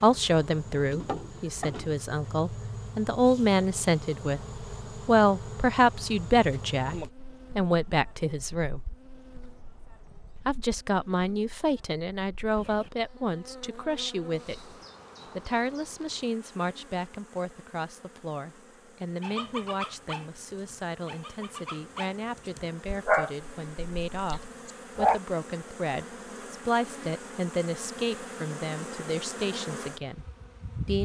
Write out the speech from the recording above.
"I'll show them through," he said to his uncle, and the old man assented with, "Well, perhaps you'd better, Jack," and went back to his room. "I've just got my new phaeton, and I drove up at once to crush you with it." The tireless machines marched back and forth across the floor, and the men who watched them with suicidal intensity ran after them barefooted when they made off with a broken thread, spliced it, and then escaped from them to their stations again.